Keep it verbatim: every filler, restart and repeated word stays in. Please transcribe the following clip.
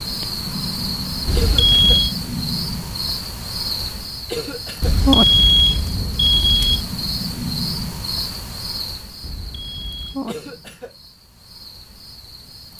(no speech)